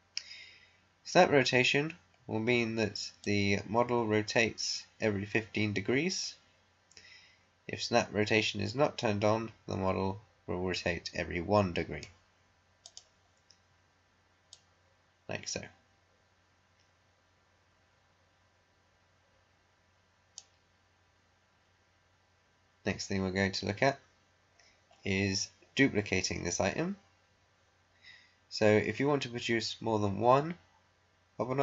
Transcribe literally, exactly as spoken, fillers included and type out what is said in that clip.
So that rotation will mean that the model rotates every fifteen degrees. If snap rotation is not turned on, the model will rotate every one degree. Like so. Next thing we're going to look at is duplicating this item. So if you want to produce more than one of an